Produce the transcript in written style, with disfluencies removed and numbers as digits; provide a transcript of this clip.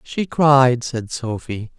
she cried, said Sophie.